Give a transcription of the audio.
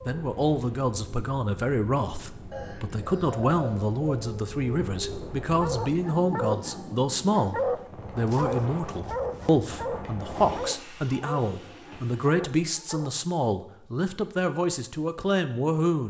Then were all the gods of Pegana very wroth, but they could not whelm the lords of the 3 rivers, because, being home gods, though small, they were immortal. The wolf, and the fox, and the owl, and the great beasts and the small, lift up their voices to acclaim Wohoon.